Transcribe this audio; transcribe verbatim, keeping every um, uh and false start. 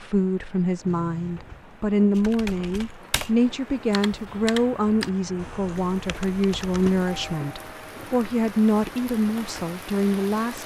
food from his mind. But in the morning, nature began to grow uneasy for want of her usual nourishment, for he had not eaten a morsel during the last